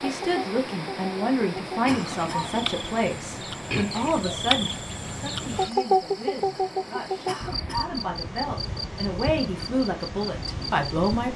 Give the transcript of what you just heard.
He stood looking and wondering to find himself in such a place, when all of a sudden, something came with a whiz, caught him by the belt, and away he flew like a bullet. I blow my